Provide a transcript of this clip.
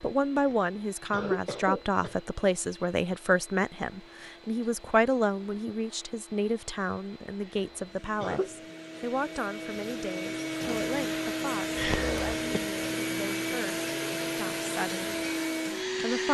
But one by one his comrades dropped off at the places where they had first met him, and he was quite alone when he reached his native town and the gates of the palace. They walked on for many days, till at length the fox, who as he knew was going first, stopped suddenly. And the